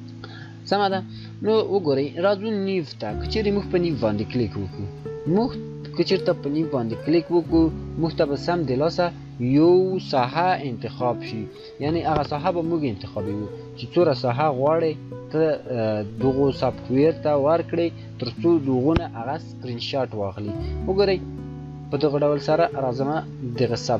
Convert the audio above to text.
سمه ده نو وګورئ راځو نیو ته که چیرې موږ په نیو باندې کلیک وکړو موږ که چیرته په نیو باندې کلیک وکړو موږ ته به سم د لاسه یو ساحه انتخاب شي یعنی هغه ساحه به موږ انتخابوو چې څومره ساحه غواړئ ته دغو سافټویر ته ورکړئ تر څو دغونه هغه سکرین شاټ واخلي وګورئ په دغه ډول سره راځم دغه